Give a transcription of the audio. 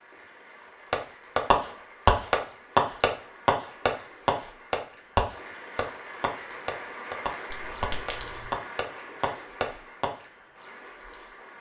(no speech)